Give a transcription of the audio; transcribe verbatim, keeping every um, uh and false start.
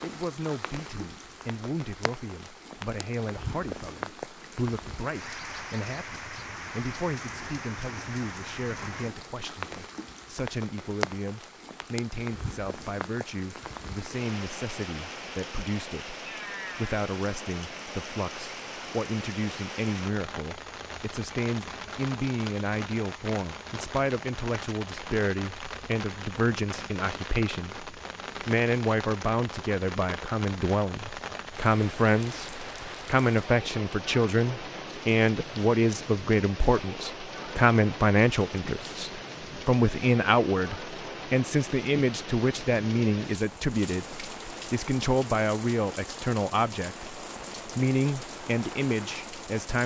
It was no beaten and wounded ruffian, but a hale and hearty fellow, who looked bright and happy, and before he could speak and tell his news, the sheriff began to question him. Such an equilibrium maintains itself by virtue of the same necessity that produced it, without arresting the flux or introducing any miracle. It sustains in being an ideal form, in spite of intellectual disparity and of divergence in occupation. Man and wife are bound together by a common dwelling, common friends, common affection for children, and, what is of great importance, common financial interests, from within outward. And since the image to which that meaning is attributed is controlled by a real external object, meaning and image, as time